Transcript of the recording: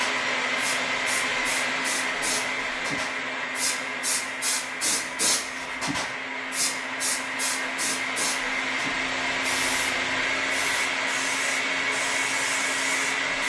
(no speech)